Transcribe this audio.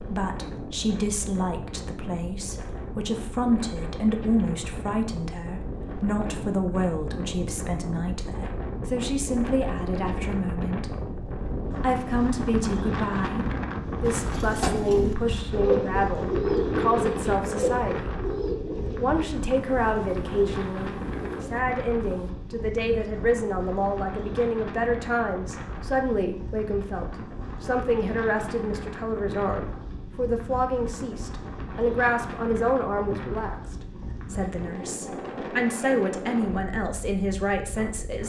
but she disliked the place, which affronted and almost frightened her. Not for the world would she have spent a night there. So she simply added after a moment, "I've come to bid you goodbye." This bustling, pushing rabble calls itself society. One should take her out of it occasionally. Sad ending to the day that had risen on them all like a beginning of better times. Suddenly, Wakem felt, something had arrested Mr. Tulliver's arm, for the flogging ceased, and the grasp on his own arm was relaxed. Said the nurse, and so would anyone else in his right senses.